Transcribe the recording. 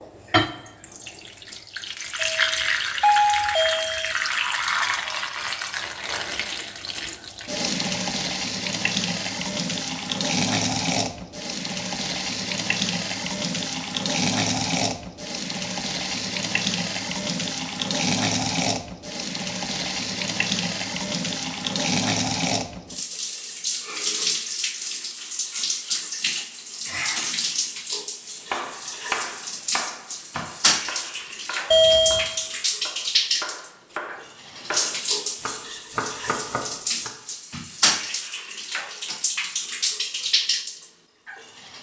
(no speech)